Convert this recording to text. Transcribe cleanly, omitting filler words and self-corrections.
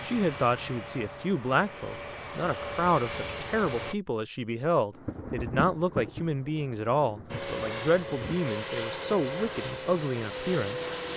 She had thought she would see a few black folk, not a crowd of such terrible people as she beheld. They did not look like human beings at all, but like dreadful demons; they were so wicked and ugly in appearance.